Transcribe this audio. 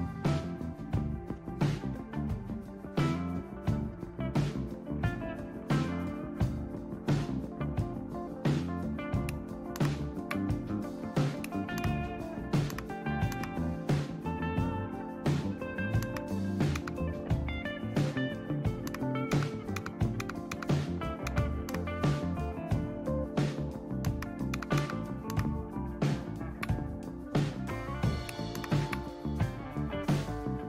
(no speech)